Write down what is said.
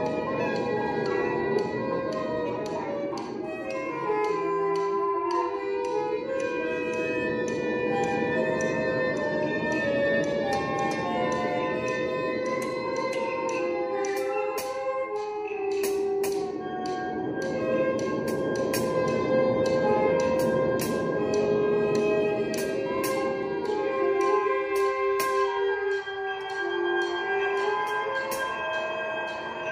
(no speech)